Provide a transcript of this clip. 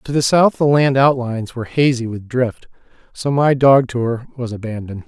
To the south, the land outlines were hazy with drift, so my dog tour was abandoned.